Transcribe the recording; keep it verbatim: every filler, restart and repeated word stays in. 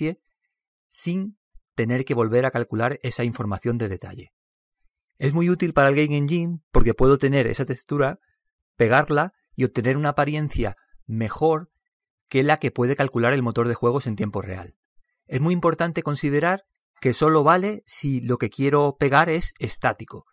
especie sin tener que volver a calcular esa información de detalle. Es muy útil para el Game Engine porque puedo tener esa textura, pegarla y obtener una apariencia mejor que la que puede calcular el motor de juegos en tiempo real. Es muy importante considerar que solo vale si lo que quiero pegar es estático.